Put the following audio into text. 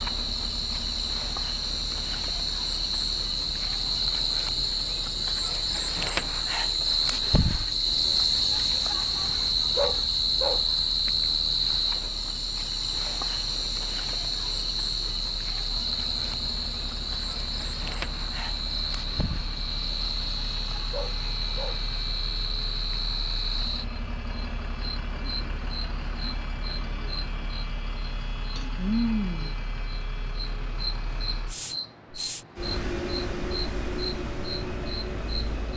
(no speech)